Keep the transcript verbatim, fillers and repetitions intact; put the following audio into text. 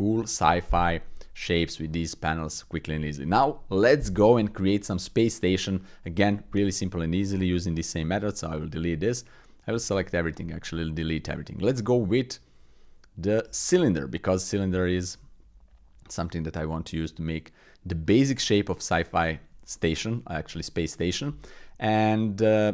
cool sci-fi shapes with these panels quickly and easily. Now let's go and create some space station. Again, really simple and easily using the same method. So I will delete this. I will select everything, actually delete everything. Let's go with the cylinder, because cylinder is something that I want to use to make the basic shape of sci-fi station, actually space station. And uh,